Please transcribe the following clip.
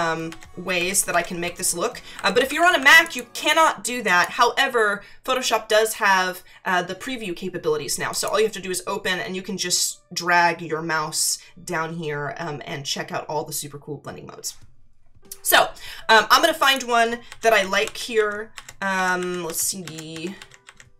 ways that I can make this look. But if you're on a Mac, you cannot do that. However, Photoshop does have the preview capabilities now. So all you have to do is open, and you can just drag your mouse down here and check out all the super cool blending modes. So I'm going to find one that I like here. Let's see.